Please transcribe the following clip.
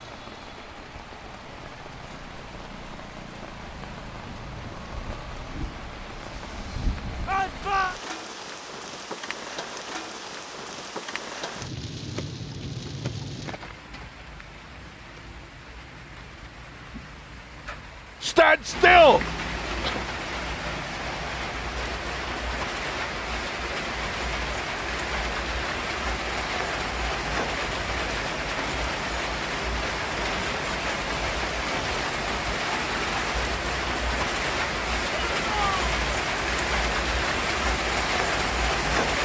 Stand still!